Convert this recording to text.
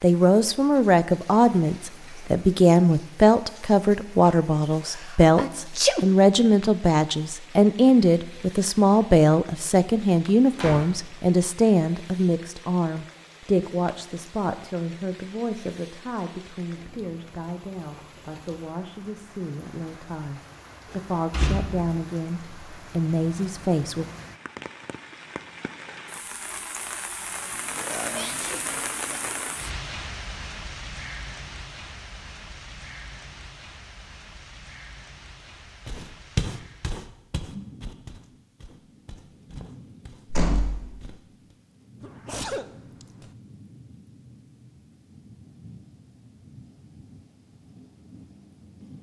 They rose from a wreck of oddments that began with felt-covered water bottles, belts, and regimental badges, and ended with a small bale of second-hand uniforms and a stand of mixed arms. Dick watched the spot till he heard the voice of the tide between the piers die down like the wash of the sea at low tide. The fog shut down again, and Maisie's face was...